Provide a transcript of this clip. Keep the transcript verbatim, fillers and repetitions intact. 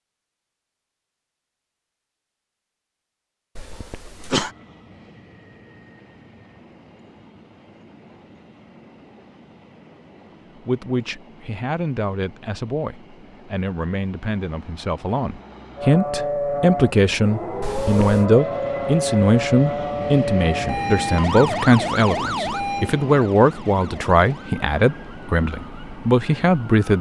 with which he had endowed it as a boy, and it remained dependent on himself alone. Hint, implication, innuendo, insinuation, intimation. Understand both kinds of eloquence. If it were worthwhile to try, he added, grumbling. But he had breathed